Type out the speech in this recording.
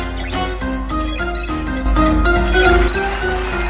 (no speech)